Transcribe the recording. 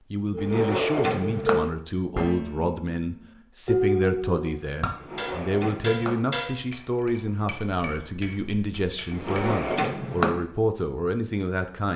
You will be nearly sure to meet one or two old rodmen sipping their toddy there, and they will tell you enough fishy stories in half an hour to give you indigestion for a month, or a reporter, or anything of that kind.